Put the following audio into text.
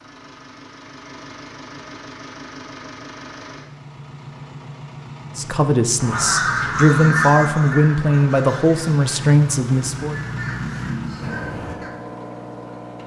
It's covetousness, driven far from Gwynplaine by the wholesome restraints of misfortune.